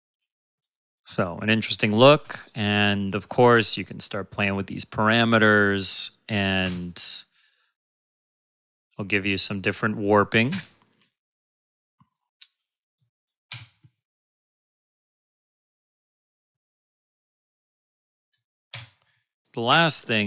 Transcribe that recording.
So an interesting look. And of course, you can start playing with these parameters, and I'll give you some different warping. The last thing